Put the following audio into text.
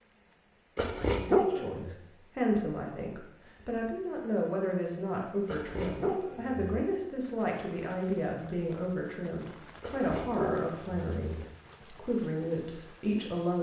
Handsome, I think, but I do not know whether it is not over-trimmed. I have the greatest dislike to the idea of being over-trimmed. Quite a horror of flannery. Quivering lips, each alone